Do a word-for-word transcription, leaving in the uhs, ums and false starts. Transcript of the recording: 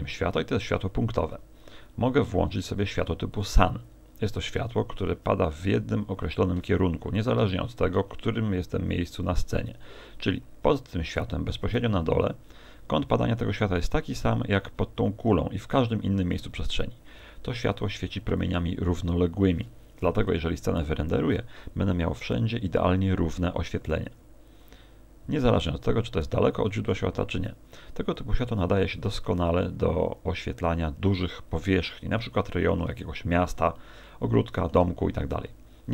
światła i to jest światło punktowe. Mogę włączyć sobie światło typu sun. Jest to światło, które pada w jednym określonym kierunku, niezależnie od tego, w którym jestem miejscu na scenie. Czyli pod tym światłem bezpośrednio na dole kąt padania tego światła jest taki sam jak pod tą kulą i w każdym innym miejscu przestrzeni. To światło świeci promieniami równoległymi. Dlatego jeżeli scenę wyrenderuję, będę miał wszędzie idealnie równe oświetlenie. Niezależnie od tego, czy to jest daleko od źródła światła, czy nie. Tego typu światło nadaje się doskonale do oświetlania dużych powierzchni, np. rejonu jakiegoś miasta, ogródka, domku itd.